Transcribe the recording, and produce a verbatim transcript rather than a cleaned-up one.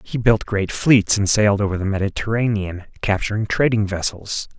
He built great fleets and sailed over the Mediterranean, capturing trading vessels.